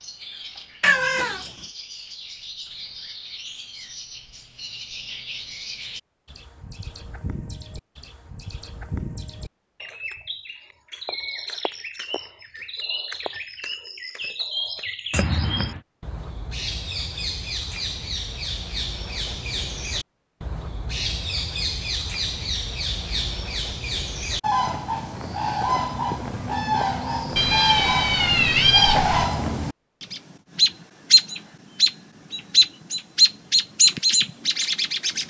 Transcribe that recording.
(no speech)